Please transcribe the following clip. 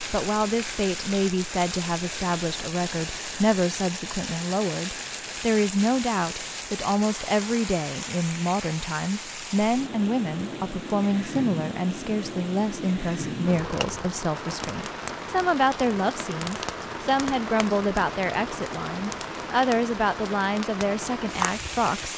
But while this fate may be said to have established a record never subsequently lowered, there is no doubt that almost every day in modern times, men and women are performing similar and scarcely less impressive miracles of self-restraint. Some about their love scenes, some had grumbled about their exit lines, others about the lines of their second act frocks